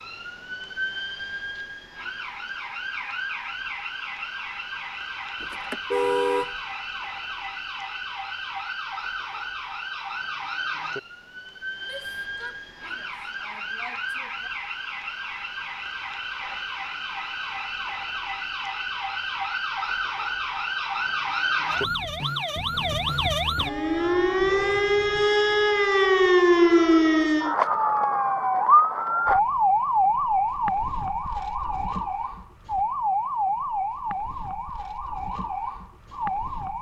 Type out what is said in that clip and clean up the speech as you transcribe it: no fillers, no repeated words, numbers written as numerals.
(no speech)